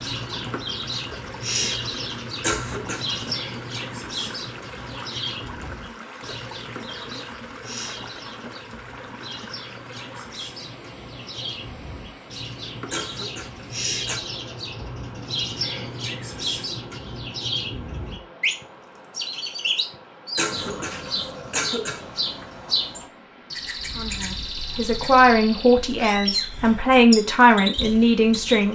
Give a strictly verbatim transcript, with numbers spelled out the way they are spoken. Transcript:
Is acquiring haughty airs and playing the tyrant in leading strings.